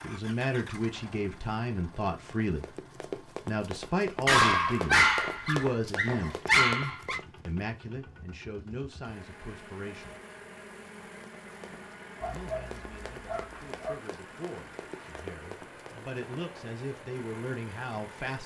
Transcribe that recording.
It was a matter to which he gave time and thought freely. Now, despite all his dignity, he was, again, thin, immaculate, and showed no signs of perspiration. No hands may have pulled trigger before, said Harry, but it looks as if they were learning how fast